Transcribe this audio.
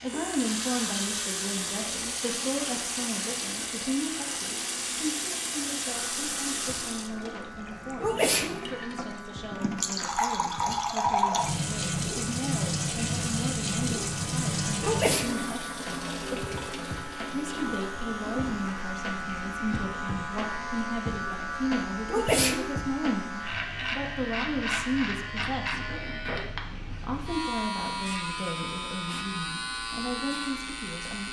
If I am informed by Mr. William Jeffries, the full external difference between the X's consists in the shell sometimes differing a little from the form. For instance, the shell in the cylinder, is narrow and has more than 1 side than the Mr. Bate put a large amount of Parsons units into a kind of rock inhabited by a female who took care of a smaller one, but the latter was soon dispossessed. Often fly about during the day or early evening, and are very conspicuous on